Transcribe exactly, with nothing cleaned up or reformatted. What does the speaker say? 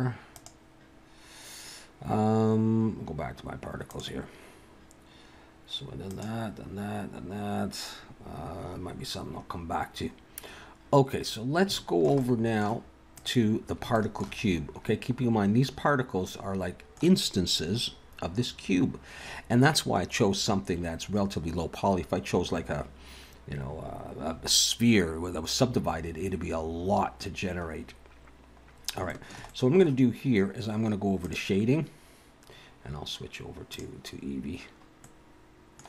Um, go back to my particles here. So I did that, then that, then that. Uh, might be something I'll come back to. Okay, so let's go over now to the particle cube. Okay, keeping in mind these particles are like instances of this cube, and that's why I chose something that's relatively low poly. If I chose like a, you know, uh, a sphere where that was subdivided, it'd be a lot to generate. All right, so what I'm going to do here is I'm going to go over to shading, and I'll switch over to to Eevee.